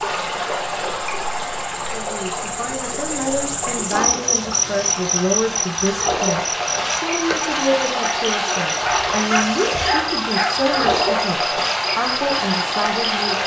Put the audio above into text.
Indeed, to find the same letters and writing in discuss with Lord to this point. Truly you could hear that to yourself. And when we could do so much to help, Arthur and decided move